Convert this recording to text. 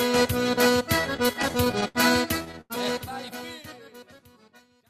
(no speech)